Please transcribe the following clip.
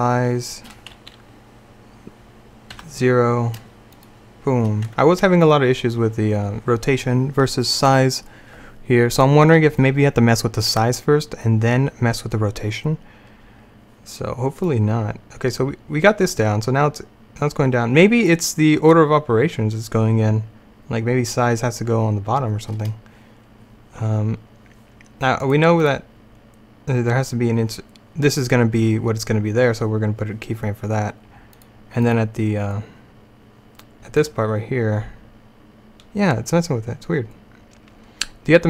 size 0, boom. I was having a lot of issues with the rotation versus size here, so I'm wondering if maybe you have to mess with the size first and then mess with the rotation. So hopefully not. Okay, so we got this down, so now it's going down. Maybe it's the order of operations is going in, like maybe size has to go on the bottom or something. Now we know that there has to be this is going to be what it's going to be there, so we're going to put a keyframe for that. And then at the at this part right here, yeah, it's messing with it. It's weird. Do you have to